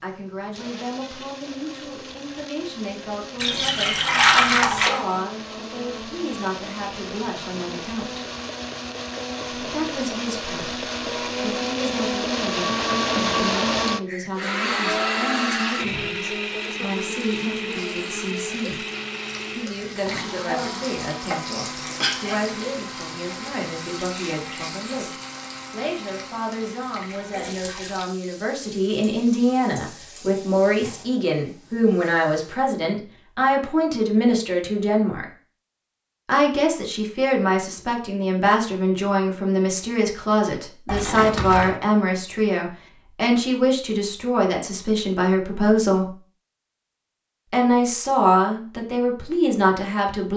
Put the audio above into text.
I congratulated them upon the mutual inclination they felt for each other, and I saw that they were pleased not to have to blush on my account. That was his part. If he was making pleasure, and he was having moods, then he was making things. My C entered me with CC. He knew that je devrais pay attention. Tu as joué le premier soir et n'était pas qui est trop anglais. Later, Father Zom was at Notre Dame University in Indiana with Maurice Egan, whom, when I was president, I appointed minister to Denmark. I guessed that she feared my suspecting the ambassador of enjoying from the mysterious closet the sight of our amorous trio, and she wished to destroy that suspicion by her proposal. And I saw that they were pleased not to have to